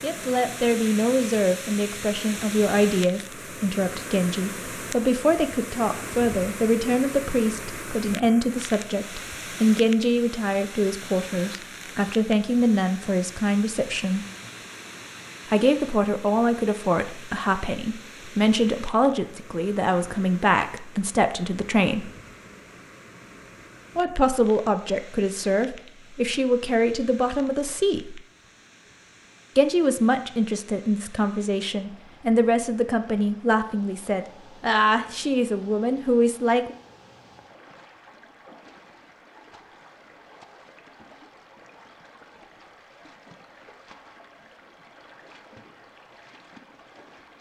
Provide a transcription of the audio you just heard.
Yet let there be no reserve in the expression of your ideas, interrupted Genji. But before they could talk further, the return of the priest put an end to the subject, and Genji retired to his quarters, after thanking the nun for his kind reception. I gave the porter all I could afford, a halfpenny, mentioned apologetically that I was coming back, and stepped into the train. What possible object could it serve if she were carried to the bottom of the sea? Genji was much interested in this conversation, and the rest of the company laughingly said, "Ah, she is a woman who is like..."